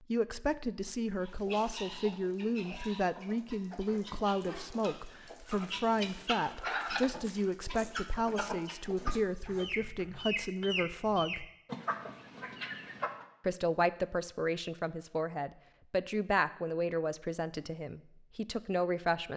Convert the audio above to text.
You expected to see her colossal figure loom through that reeking blue cloud of smoke from frying fat, just as you expect the Palisades to appear through a drifting Hudson River fog. Crystal wiped the perspiration from his forehead, but drew back when the waiter was presented to him. He took no refreshment.